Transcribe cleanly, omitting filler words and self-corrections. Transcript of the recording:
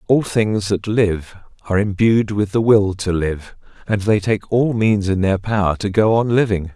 All things that live are imbued with the will to live, and they take all means in their power to go on living.